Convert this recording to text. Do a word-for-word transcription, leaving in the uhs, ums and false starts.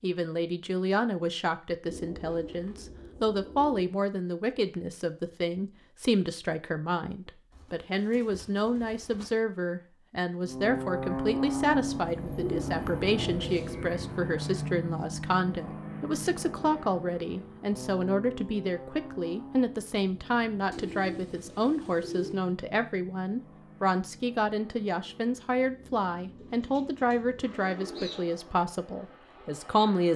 Even Lady Juliana was shocked at this intelligence, though the folly more than the wickedness of the thing seemed to strike her mind. But Henry was no nice observer, and was therefore completely satisfied with the disapprobation she expressed for her sister-in-law's conduct. It was six o'clock already, and so in order to be there quickly, and at the same time not to drive with his own horses known to everyone, Vronsky got into Yashvin's hired fly and told the driver to drive as quickly as possible. As calmly as